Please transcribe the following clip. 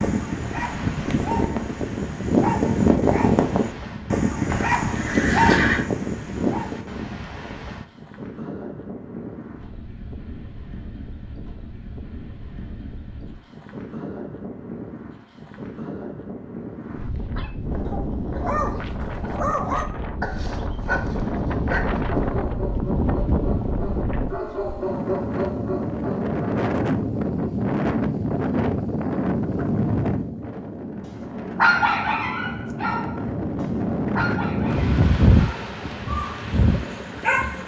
(no speech)